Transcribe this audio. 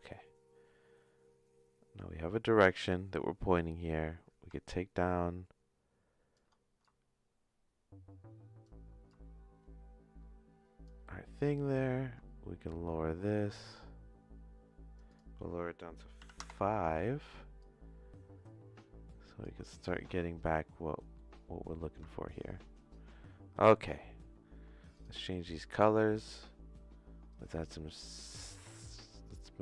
Okay. Now we have a direction that we're pointing here. We could take down our thing there. We can lower this. We'll lower it down to 5. So we can start getting back what we're looking for here. Okay. Let's change these colors. Let's add some. Let's